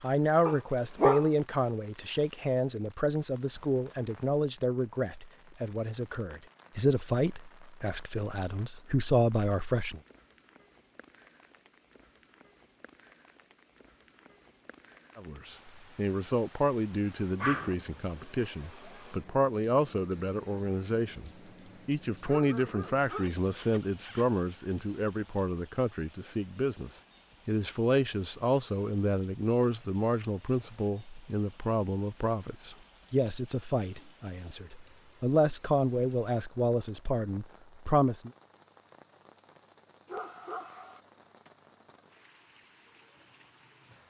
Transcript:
I now request Bailey and Conway to shake hands in the presence of the school and acknowledge their regret at what has occurred." "Is it a fight?" asked Phil Adams, who saw by our freshen. A result partly due to the decrease in competition, but partly also to better organization. Each of 20 different factories must send its drummers into every part of the country to seek business. It is fallacious also in that it ignores the marginal principle in the problem of profits. "Yes, it's a fight," I answered. "Unless Conway will ask Wallace's pardon, promise..."